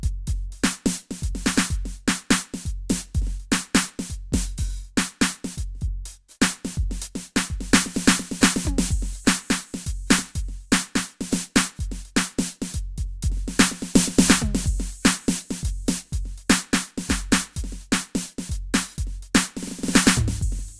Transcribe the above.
(no speech)